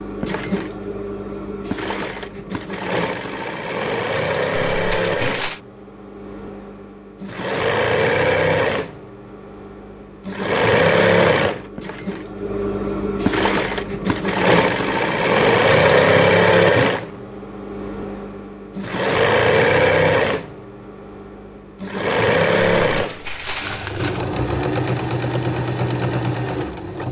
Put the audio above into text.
(no speech)